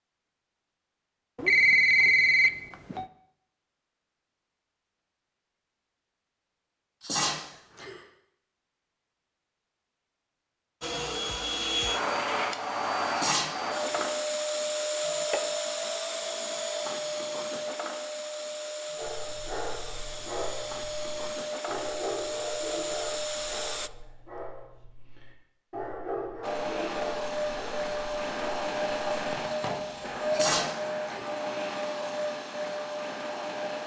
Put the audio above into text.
(no speech)